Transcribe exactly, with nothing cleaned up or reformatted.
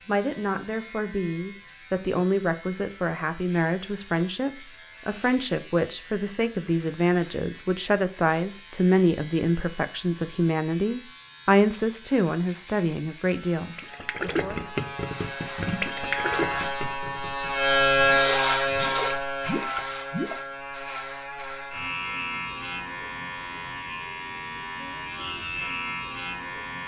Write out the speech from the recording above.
Might it not therefore be, that the only requisite for a happy marriage was friendship? a friendship which, for the sake of these advantages, would shut its eyes to many of the imperfections of humanity? I insist, too, on his studying a great deal.